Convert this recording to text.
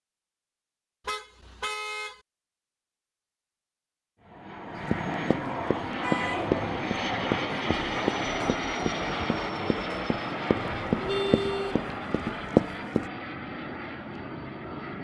(no speech)